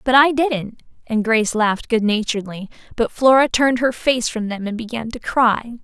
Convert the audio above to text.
But I didn't, and Grace laughed good-naturedly, but Flora turned her face from them and began to cry.